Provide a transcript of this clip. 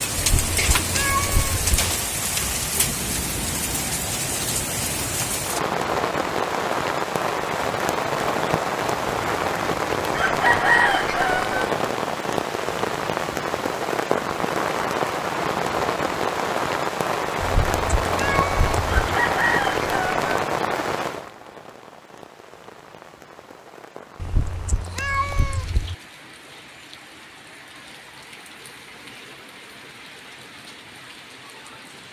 (no speech)